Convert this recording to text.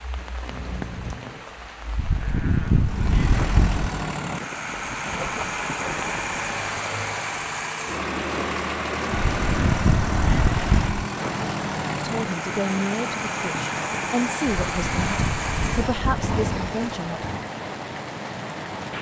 told him to go nearer to the fish and see what was the matter, for perhaps this adventure might help.